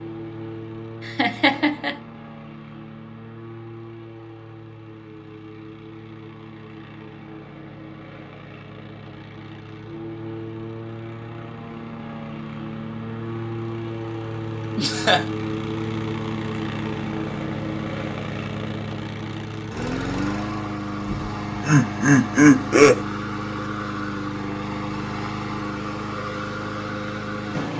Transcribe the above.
(no speech)